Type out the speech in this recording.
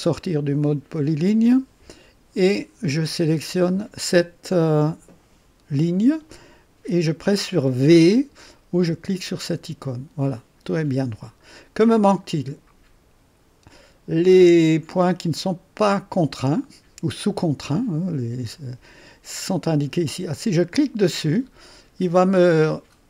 sortir du mode polyligne et je sélectionne cette ligne et je presse sur V ou je clique sur cette icône. Voilà, tout est bien droit. Que me manque-t-il? Les points qui ne sont pas contraints ou sous-contraints sont indiqués ici. Si je clique dessus, il va me